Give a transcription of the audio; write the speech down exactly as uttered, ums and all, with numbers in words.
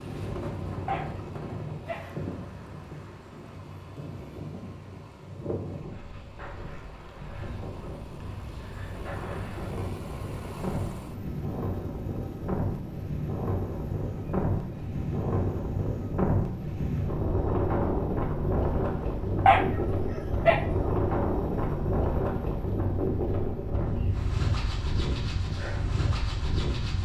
(no speech)